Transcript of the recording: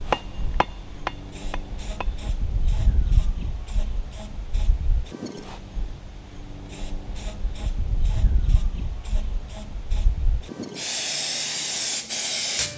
(no speech)